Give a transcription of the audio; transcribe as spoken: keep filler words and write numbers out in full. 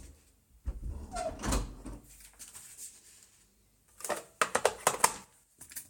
(no speech)